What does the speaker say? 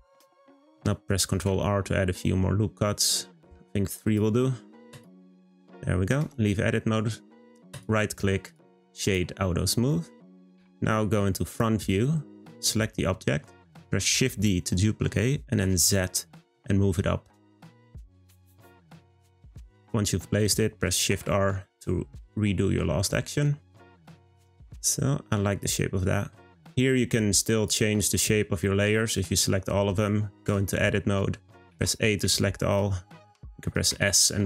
Now press Ctrl R to add a few more loop cuts. I think 3 will do. There we go. Leave edit mode. Right click, shade auto smooth. Now go into front view, select the object, press Shift D to duplicate and then Z and move it up. Once you've placed it, press Shift R to redo your last action. So I like the shape of that. Here you can still change the shape of your layers. If you select all of them, go into edit mode, press A to select all. You can press S and